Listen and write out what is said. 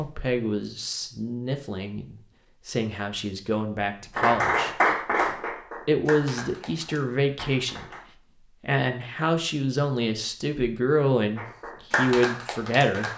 Peg was sniffling and saying how she was going back to college. It was the Easter vacation, and how she was only a stupid girl and he would forget her.